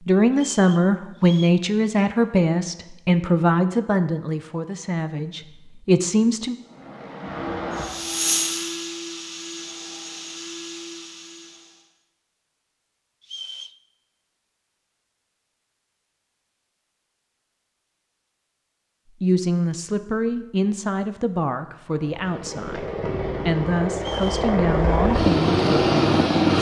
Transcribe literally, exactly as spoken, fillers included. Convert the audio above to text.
During the summer, when nature is at her best and provides abundantly for the savage, it seems to using the slippery inside of the bark for the outside, and thus coasting down long canes.